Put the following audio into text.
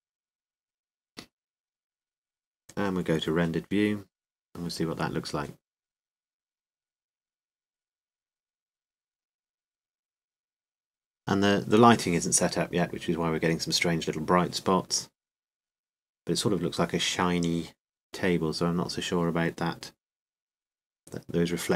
And we'll go to rendered view and we'll see what that looks like. And the lighting isn't set up yet, which is why we're getting some strange little bright spots. But it sort of looks like a shiny table, so I'm not so sure about that. Those reflections.